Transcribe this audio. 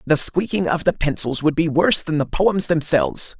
The squeaking of the pencils would be worse than the poems themselves.